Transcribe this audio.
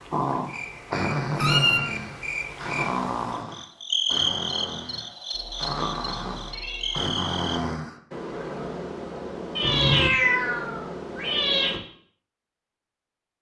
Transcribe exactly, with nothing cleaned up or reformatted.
(no speech)